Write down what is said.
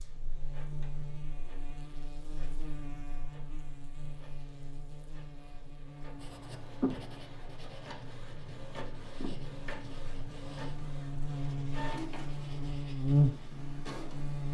(no speech)